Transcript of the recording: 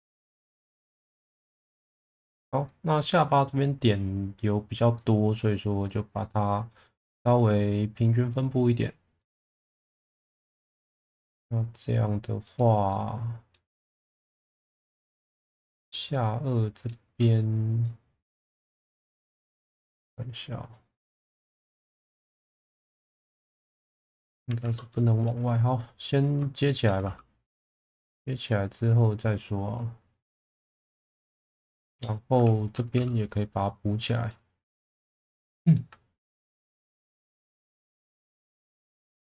好，那下巴这边点有比较多，所以说我就把它稍微平均分布一点。那这样的话，下颚这边看一下，应该是不能往外。好，先接起来吧，接起来之后再说啊。 然后这边也可以把它补起来。